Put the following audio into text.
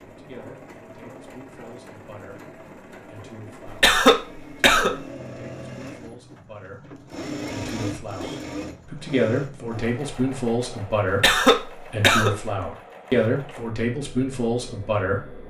Together, tablespoonfuls of butter and 2 flour. Tablespoonfuls of butter and 2 flour. Put together 4 tablespoonfuls of butter and 2 flour. Together 4 tablespoonfuls of butter